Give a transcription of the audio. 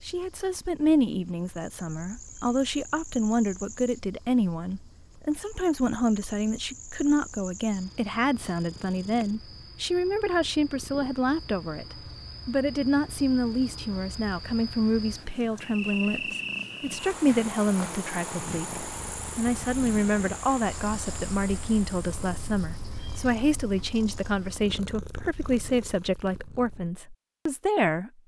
She had so spent many evenings that summer, although she often wondered what good it did anyone, and sometimes went home deciding that she could not go again. It had sounded funny then. She remembered how she and Priscilla had laughed over it, but it did not seem the least humorous now, coming from Ruby's pale, trembling lips. It struck me that Helen looked a trifle bleak, and I suddenly remembered all that gossip that Marty Keene told us last summer, so I hastily changed the conversation to a perfectly safe subject like orphans. I was there,